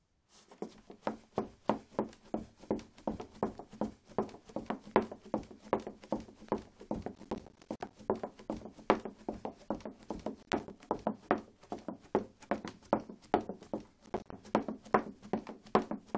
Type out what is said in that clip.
(no speech)